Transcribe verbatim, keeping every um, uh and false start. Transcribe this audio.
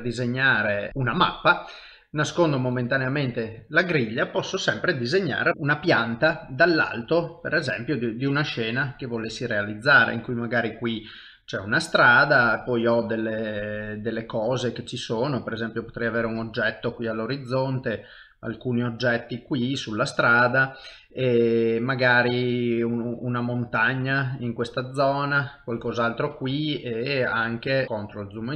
disegnare una mappa, nascondo momentaneamente la griglia, posso sempre disegnare una pianta dall'alto, per esempio di, di una scena che volessi realizzare, in cui magari qui c'è una strada, poi ho delle, delle cose che ci sono, per esempio potrei avere un oggetto qui all'orizzonte, alcuni oggetti qui sulla strada e magari un, una montagna in questa zona, qualcos'altro qui, e anche control zoom